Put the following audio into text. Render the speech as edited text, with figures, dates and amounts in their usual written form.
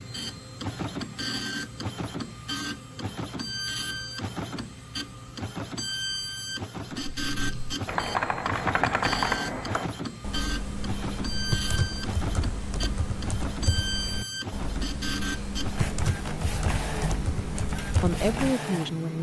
On every occasion when